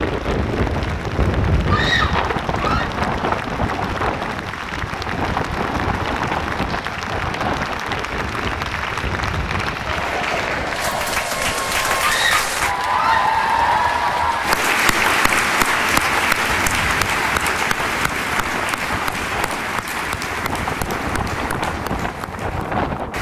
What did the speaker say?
(no speech)